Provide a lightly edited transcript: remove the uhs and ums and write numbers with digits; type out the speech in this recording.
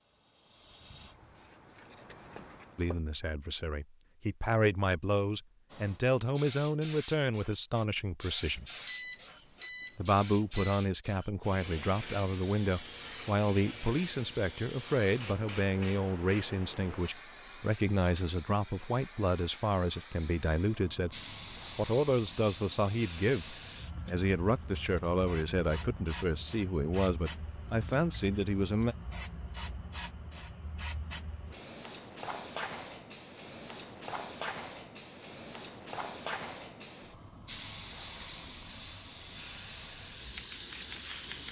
in this adversary. He parried my blows, and dealt home his own in return with astonishing precision. The Babu put on his cap and quietly dropped out of the window, while the police inspector, afraid but obeying the old race instinct which recognizes a drop of white blood as far as it can be diluted, said, "What orders does the Sahib give?" As he had rucked the shirt all over his head, I couldn't at first see who he was, but I fancied that he was a man.